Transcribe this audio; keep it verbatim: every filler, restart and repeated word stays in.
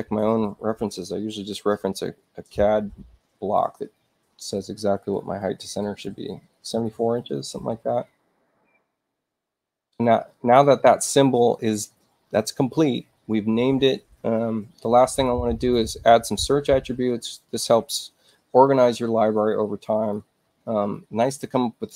my own references, I usually just reference a, a C A D block that says exactly what my height to center should be, seventy-four inches, something like that. Now, now that that symbol is, that's complete, we've named it. Um, the last thing I want to do is add some search attributes. This helps organize your library over time. Um, nice to come up with